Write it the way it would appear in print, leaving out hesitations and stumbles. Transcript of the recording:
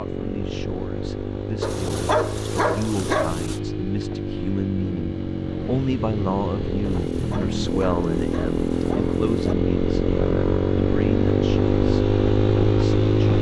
From these shores, this fuel tides the mystic human meaning. Only by law of union, her swell and ebb, enclosing me in the brain that shakes.